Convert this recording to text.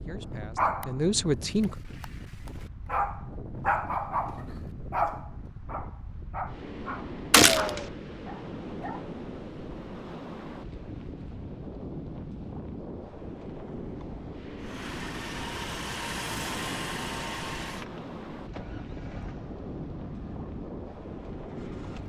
Years passed, and those who had seen...